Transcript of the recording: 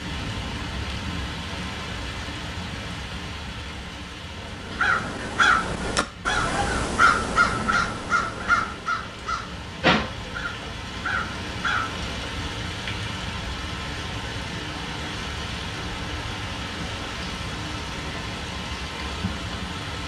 (no speech)